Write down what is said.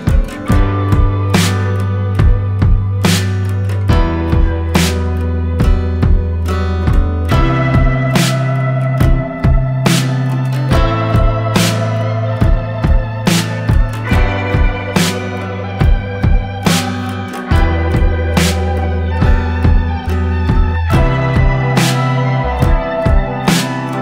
(no speech)